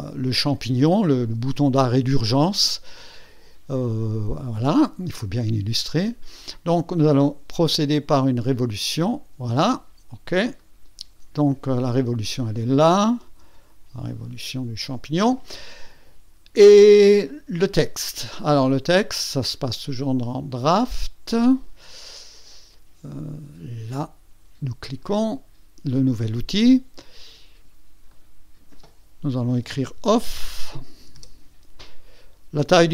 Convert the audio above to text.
le champignon, le bouton d'arrêt d'urgence. Voilà, il faut bien illustrer. Donc nous allons procéder par une révolution. Voilà, ok. Donc la révolution, elle est là. La révolution du champignon. Et le texte. Alors le texte, ça se passe toujours dans Draft. Là, nous cliquons le nouvel outil. Nous allons écrire off. La taille